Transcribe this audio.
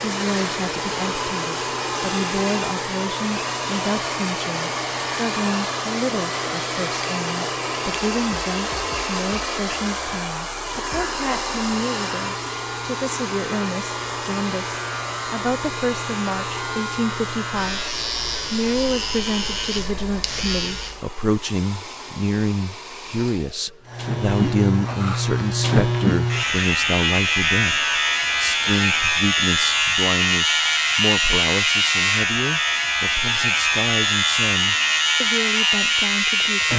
His voice had to be agitated, but he bore the operation without flinching, struggling a little at first only, but giving vent to no expression of pain. The poor cat came years ago. Took a severe illness, jaundice. About the 1st of March, 1855, Mary was presented to the Vigilance Committee. Approaching, nearing, curious, thou dim, uncertain spectre, bringest thou life or death? Strength, weakness, blindness, more paralysis and heavier, or placid skies and sun? Severely bent down to greet